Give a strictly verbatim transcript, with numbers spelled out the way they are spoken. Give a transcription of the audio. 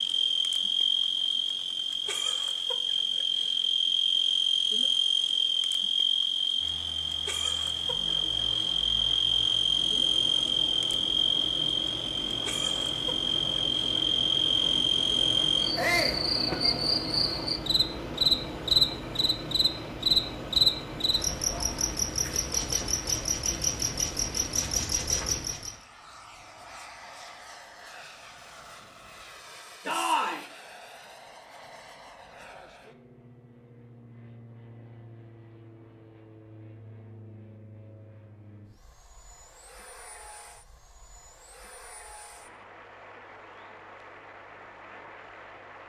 (no speech)